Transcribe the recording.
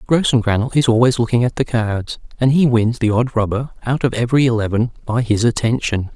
Grossengrannel is always looking at the cards, and he wins the odd rubber out of every 11 by his attention.